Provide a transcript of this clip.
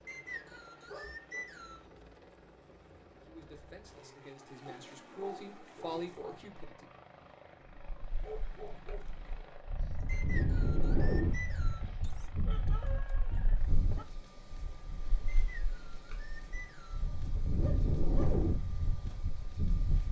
He was defenseless against his master's cruelty, folly, or cupidity.